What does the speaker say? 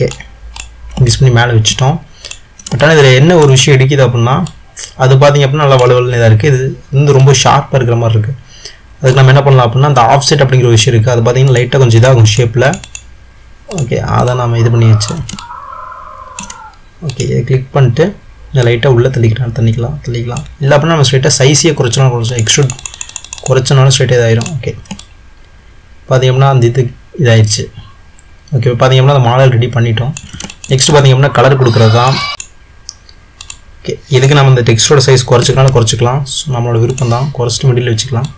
Mix பண்ணி மேலே வச்சுட்டோம். பட் ஆனால் இதில் என்ன ஒரு விஷயம் எடுக்குது அப்படின்னா, அது பார்த்திங்க அப்படின்னா நல்லா வலுவலுன்னு இதாக இருக்குது. இது வந்து ரொம்ப ஷார்ப்பாக இருக்கிற மாதிரி இருக்குது. அதுக்கு நம்ம என்ன பண்ணலாம் அப்படின்னா, அந்த ஆஃப்செட் அப்படிங்கிற ஒரு விஷயம் இருக்குது. அது பார்த்திங்கன்னா லைட்டாக கொஞ்சம் இதாகும் ஷேப்பில். ஓகே, அதை நம்ம இது பண்ணி வச்சு ஓகே இதை கிளிக் பண்ணிட்டு இந்த லைட்டாக உள்ளே தள்ளிக்கலாம். இல்லை அப்படின்னா நம்ம ஸ்ட்ரைட்டாக சைஸையே குறைச்சோம் எக்ஸ்ட்ரூட் குறைச்சனாலும் ஸ்ட்ரைட்டாக இதாகிடும். ஓகே, பார்த்திங்க அப்படின்னா அந்த இது இதாகிடுச்சு. ஓகே, பார்த்திங்க அப்படின்னா அந்த மாடல் ரெடி பண்ணிட்டோம். நெக்ஸ்ட் பார்த்திங்க அப்படின்னா கலர் கொடுக்குறது தான். ஓகே, இதுக்கு நம்ம இந்த டெக்ஸ்டோட சைஸ் குறைச்சிக்கலாம். ஸோ நம்மளோட விருப்பம் தான், குறைச்சிட்டு மிடில் வச்சுக்கலாம்.